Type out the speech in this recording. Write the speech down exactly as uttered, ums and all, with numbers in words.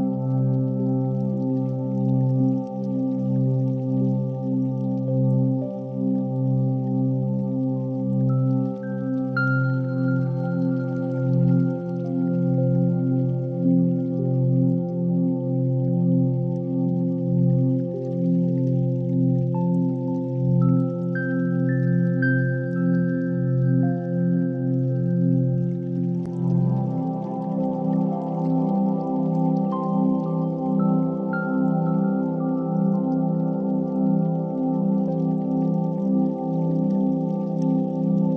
(no speech)